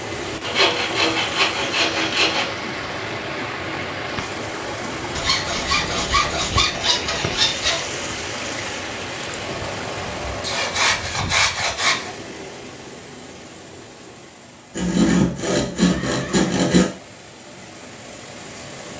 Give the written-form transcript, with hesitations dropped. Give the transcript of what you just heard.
(no speech)